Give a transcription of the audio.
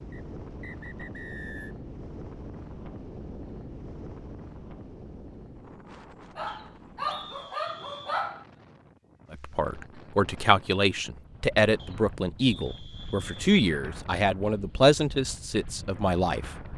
Part, or to calculation, to edit the Brooklyn Eagle, where for 2 years I had one of the pleasantest sits of my life.